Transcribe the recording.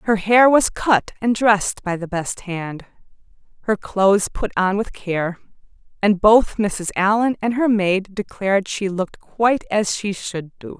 Her hair was cut and dressed by the best hand, her clothes put on with care, and both Mrs. Allen and her maid declared she looked quite as she should do.